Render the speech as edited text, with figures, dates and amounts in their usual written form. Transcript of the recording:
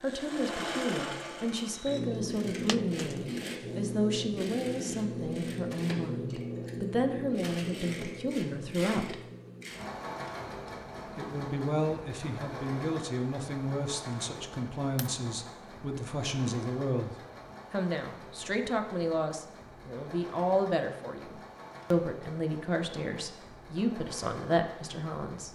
Her tone was peculiar, and she spoke in a sort of brooding way, as though she were weighing something in her own mind. But then her manner had been peculiar throughout. It would be well if he had been guilty of nothing worse than such compliances with the fashions of the world. Come now, straight talk, Moneylaws. It will be all the better for you. Gilbert and Lady Carstairs, you put us on to that, Mr. Hollins.